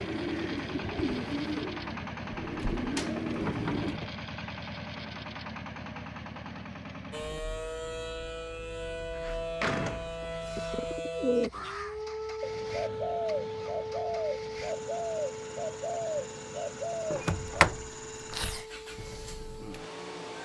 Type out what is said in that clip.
(no speech)